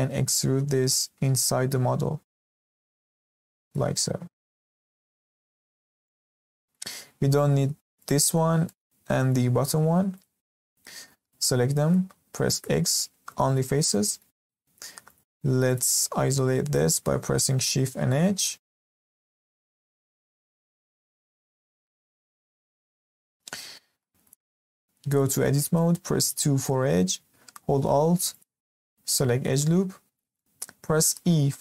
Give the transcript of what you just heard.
and extrude this inside the model, like so. We don't need this one and the bottom one. Select them, press X, only faces. Let's isolate this by pressing Shift and H. Go to edit mode, press 2 for edge, hold Alt, select edge loop, press E